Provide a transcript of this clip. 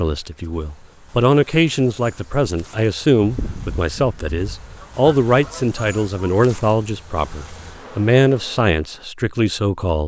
if you will. But on occasions like the present, I assume, with myself that is, all the rights and titles of an ornithologist proper, a man of science strictly so called.